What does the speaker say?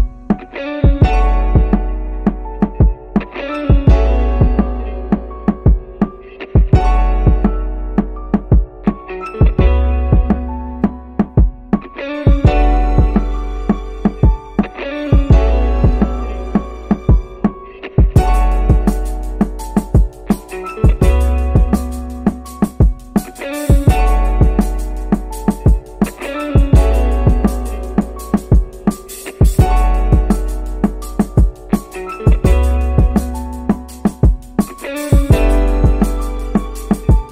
(no speech)